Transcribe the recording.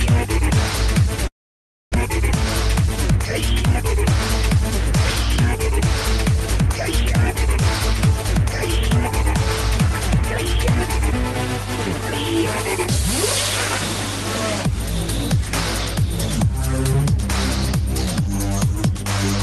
(no speech)